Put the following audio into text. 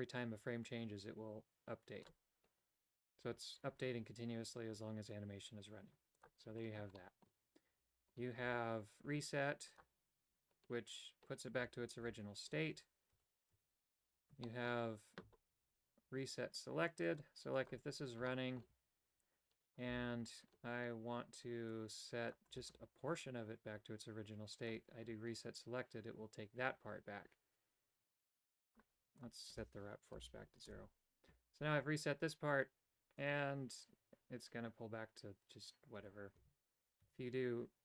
every time a frame changes, it will update. So it's updating continuously as long as animation is running. So there you have that. You have reset, which puts it back to its original state. You have reset selected. So like if this is running and I want to set just a portion of it back to its original state, I do reset selected, it will take that part back. Let's set the wrap force back to 0. So now I've reset this part and it's going to pull back to just whatever. If you do